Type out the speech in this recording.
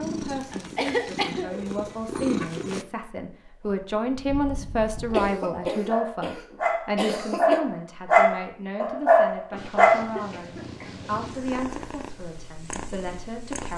One person seems to know who was Volsino, the assassin, who had joined him on his first arrival at Udolpho, and whose concealment had been made known to the Senate by Count Morano, after the unsuccessful attempt of the letter to carry